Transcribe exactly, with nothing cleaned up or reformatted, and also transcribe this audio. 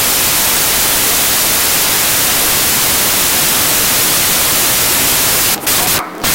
(no speech)